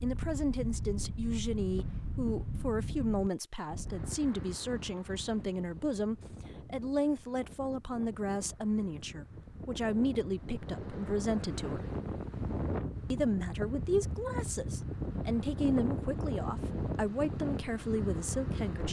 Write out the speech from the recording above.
In the present instance, Eugenie, who for a few moments past had seemed to be searching for something in her bosom, at length let fall upon the grass a miniature, which I immediately picked up and presented to her. "What's the matter with these glasses?" And taking them quickly off, I wiped them carefully with a silk handkerchief